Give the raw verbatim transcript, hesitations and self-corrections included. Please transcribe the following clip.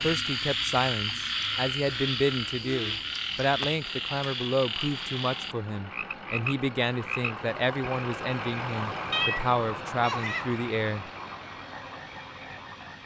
First he kept silence, as he had been bidden to do, but at length the clamor below proved too much for him, and he began to think that every one was envying him the power of traveling through the air.